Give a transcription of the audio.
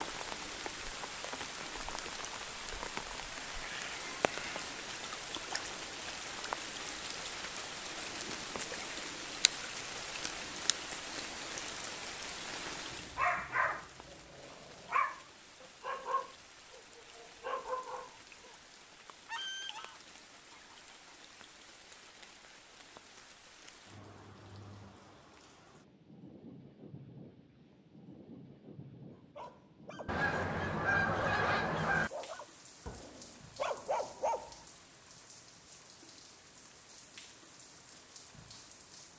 (no speech)